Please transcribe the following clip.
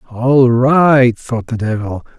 "All right," thought the devil,